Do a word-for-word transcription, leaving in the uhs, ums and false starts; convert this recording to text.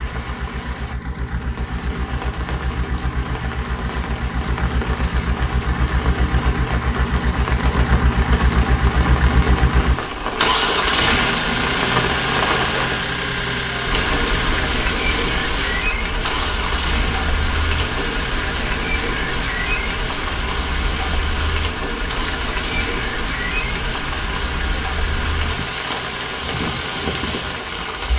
(no speech)